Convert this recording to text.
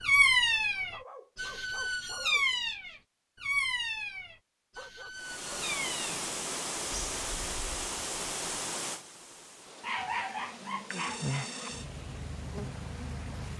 (no speech)